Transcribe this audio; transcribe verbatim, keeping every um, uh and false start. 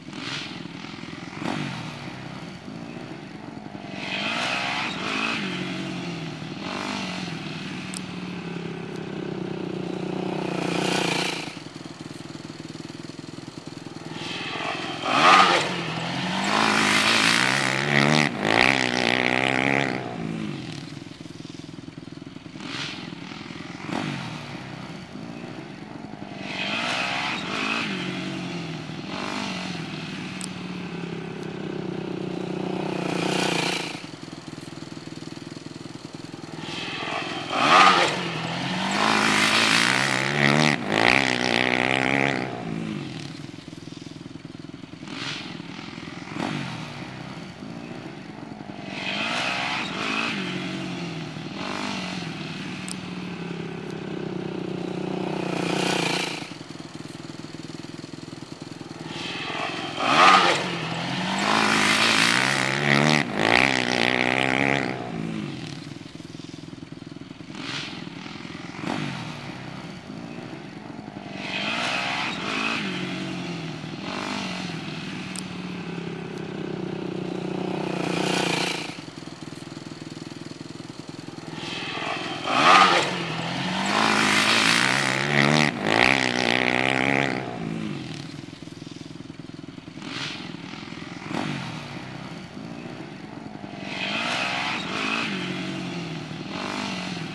(no speech)